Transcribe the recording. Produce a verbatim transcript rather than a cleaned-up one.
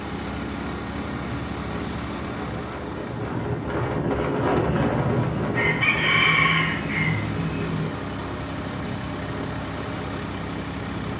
(no speech)